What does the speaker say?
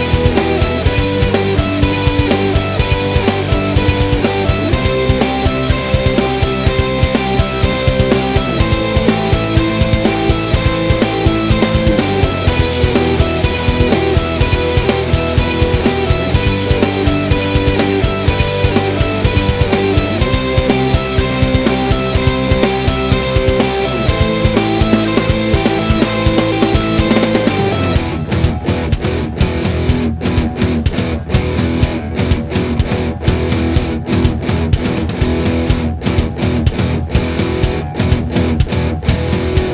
(no speech)